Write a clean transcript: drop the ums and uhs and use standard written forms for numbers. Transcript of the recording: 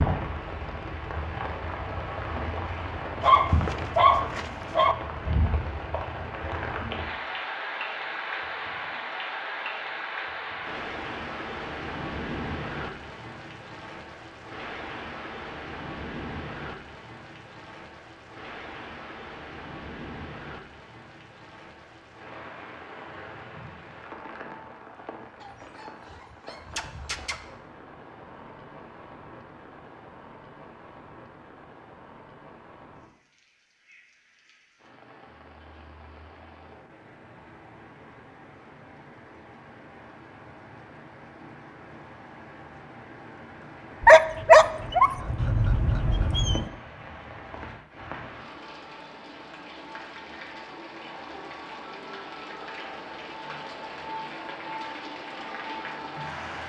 (no speech)